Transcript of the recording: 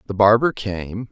The barber came,